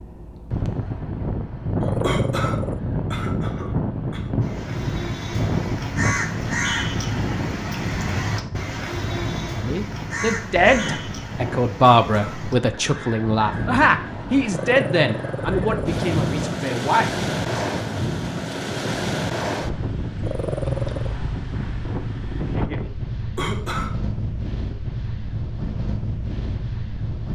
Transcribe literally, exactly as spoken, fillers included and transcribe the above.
They're dead? Echoed Barbara with a chuckling laugh. Aha! He's dead then! And what became of his fair wife?